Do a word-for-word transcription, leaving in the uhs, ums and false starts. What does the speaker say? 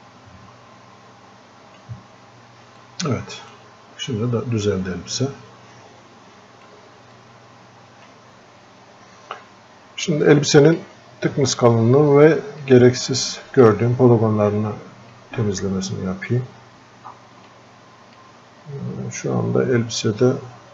Evet. Şimdi de düzeldi elbise. Şimdi elbisenin thickness kalınlığı ve gereksiz gördüğüm poligonlarını temizlemesini yapayım. Şu anda elbisede